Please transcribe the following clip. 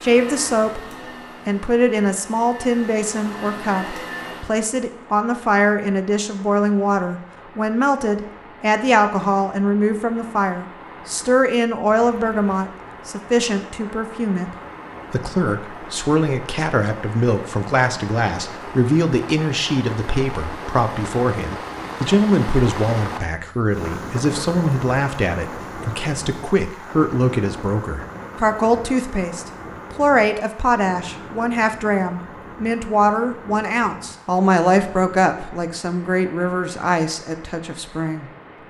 Shave the soap and put it in a small tin basin or cup. Place it on the fire in a dish of boiling water. When melted, add the alcohol and remove from the fire. Stir in oil of bergamot, sufficient to perfume it. The clerk, swirling a cataract of milk from glass to glass, revealed the inner sheet of the paper propped before him. The gentleman put his wallet back hurriedly, as if someone had laughed at it, and cast a quick, hurt look at his broker. Charcoal toothpaste. Chlorate of potash, 1/2 dram. Mint water, 1 ounce. All my life broke up, like some great river's ice at touch of spring.